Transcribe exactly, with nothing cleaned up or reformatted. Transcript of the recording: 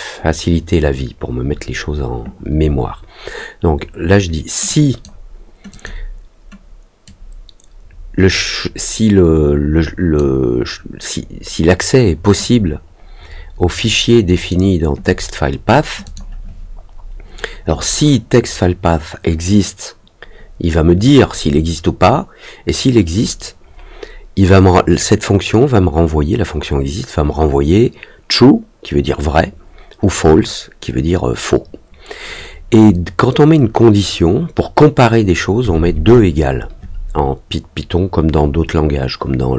faciliter la vie, pour me mettre les choses en mémoire. Donc là je dis si le si le, le, le si, si l'accès est possible au fichier défini dans text file path. Alors si text file path existe, il va me dire s'il existe ou pas, et s'il existe, il va me, cette fonction va me renvoyer, la fonction existe, va me renvoyer true, qui veut dire vrai, ou false, qui veut dire euh, faux. Et quand on met une condition, pour comparer des choses, on met deux égales, en Python comme dans d'autres langages, comme dans